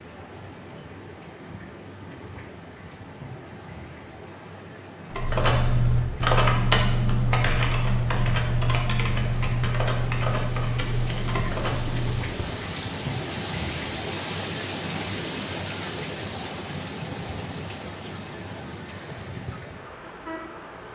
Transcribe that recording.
(no speech)